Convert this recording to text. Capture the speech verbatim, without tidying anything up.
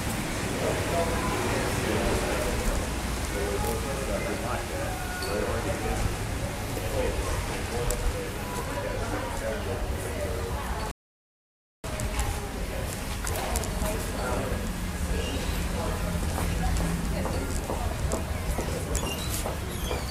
(no speech)